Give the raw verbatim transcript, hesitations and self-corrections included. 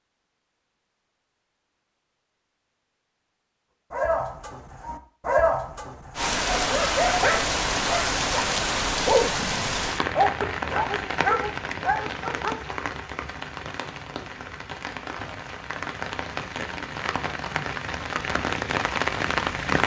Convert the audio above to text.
(no speech)